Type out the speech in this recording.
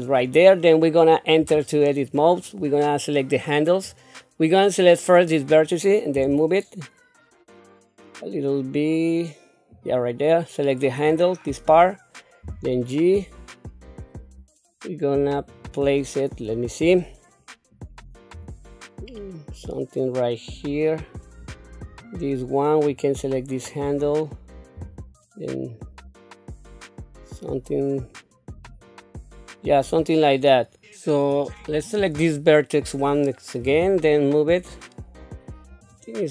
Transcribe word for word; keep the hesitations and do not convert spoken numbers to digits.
right there. Then we're gonna enter to edit modes. We're gonna select the handles. We're gonna select first this vertex and then move it a little bit. Yeah, right there. Select the handle, this part. Then G. We're gonna place it. Let me see. Something right here. This one, we can select this handle. Then something. Yeah, something like that. So let's select this vertex once again, then move it.